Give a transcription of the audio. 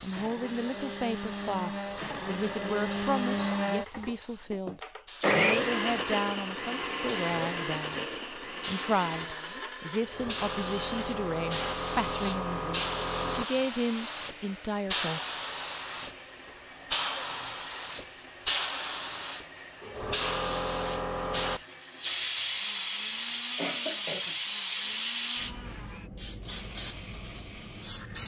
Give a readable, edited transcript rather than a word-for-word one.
and holding the little paper fast, as if it were a promise yet to be fulfilled, she laid her head down on a comfortable divan, and cried, as if in opposition to the rain pattering on the roof. She gave him entire confidence.